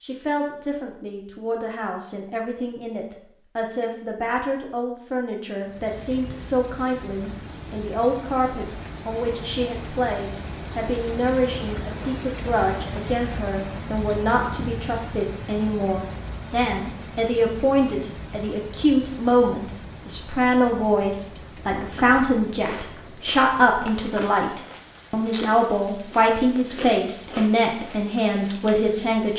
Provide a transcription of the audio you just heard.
She felt differently toward the house and everything in it, as if the battered old furniture that seemed so kindly, and the old carpets on which she had played, had been nourishing a secret grudge against her and were not to be trusted any more. Then, at the acute moment, the soprano voice, like a fountain jet, shot up into the light. On his elbow, wiping his face and neck and hands with his handkerchief,